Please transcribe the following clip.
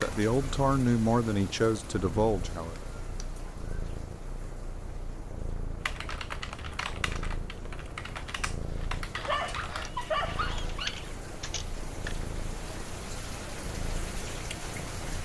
The old tar knew more than he chose to divulge, however.